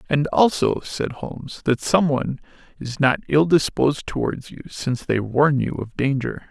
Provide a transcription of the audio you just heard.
"And also," said Holmes, "that someone is not ill-disposed towards you, since they warn you of danger."